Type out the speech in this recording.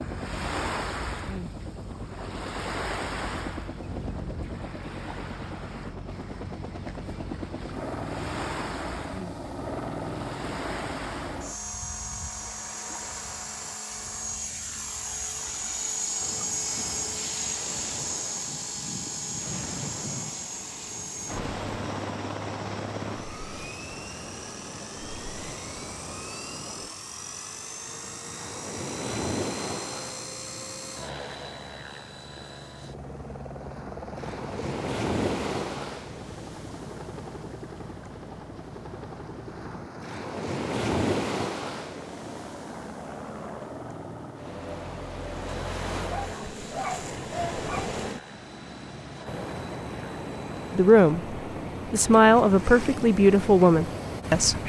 The room. The smile of a perfectly beautiful woman. Yes.